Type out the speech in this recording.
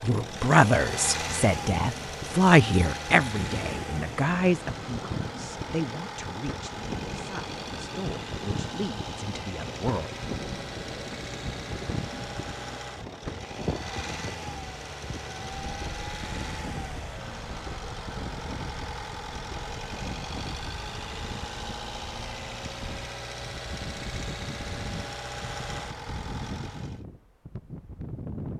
"Your brothers," said Death, "fly here every day in the guise of eagles. They want to reach the other side of this door, which leads into the other world."